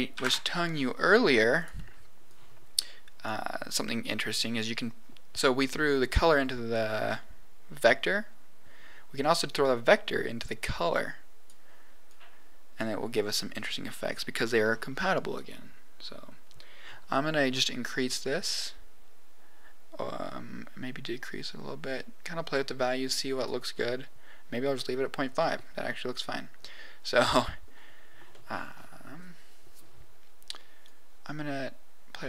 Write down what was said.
was telling you earlier, something interesting is so we threw the color into the vector. We can also throw the vector into the color, and it will give us some interesting effects because they are compatible again. So I'm going to just increase this, maybe decrease it a little bit, kind of play with the values, see what looks good. Maybe I'll just leave it at 0.5. That actually looks fine. So I'm going to